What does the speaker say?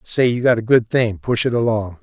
say you got a good thing, push it along.